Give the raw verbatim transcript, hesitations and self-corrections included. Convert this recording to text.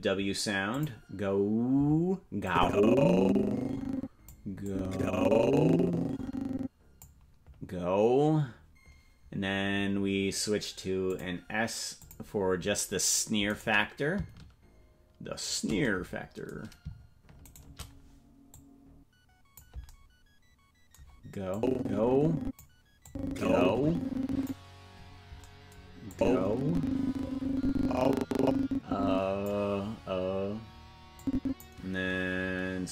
W sound. Go. Go. Go. Go. And then we switch to an S for just the sneer factor. The sneer factor. Go. Go. Go. Go. Uh, uh. And then